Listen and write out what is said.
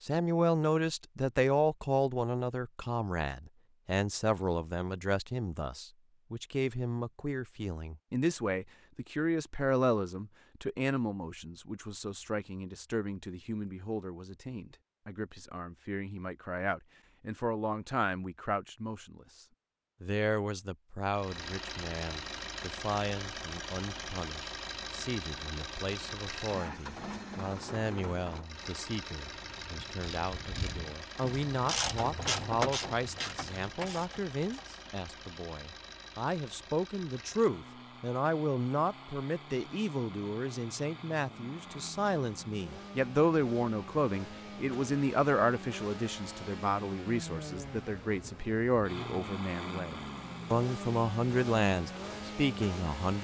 Samuel noticed that they all called one another comrade, and several of them addressed him thus, which gave him a queer feeling. In this way, the curious parallelism to animal motions, which was so striking and disturbing to the human beholder, was attained. I gripped his arm, fearing he might cry out, and for a long time we crouched motionless. There was the proud rich man, defiant and unpunished, seated in the place of authority, while Samuel, the seeker, was turned out of the door. "Are we not taught to follow Christ's example, Dr. Vince?" asked the boy. "I have spoken the truth, and I will not permit the evildoers in St. Matthew's to silence me." Yet though they wore no clothing, it was in the other artificial additions to their bodily resources that their great superiority over man lay. Sprung from 100 lands, speaking 100